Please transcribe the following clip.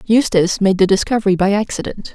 Eustace made the discovery by accident.